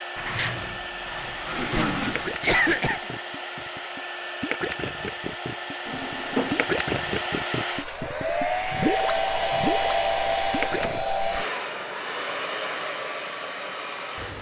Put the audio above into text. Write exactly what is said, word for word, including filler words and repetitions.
(no speech)